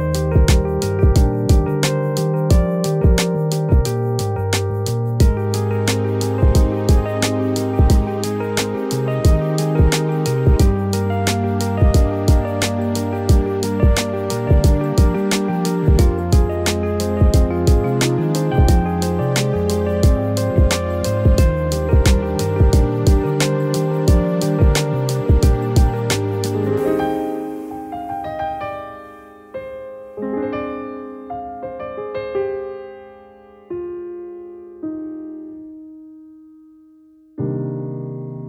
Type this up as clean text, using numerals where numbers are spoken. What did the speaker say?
(no speech)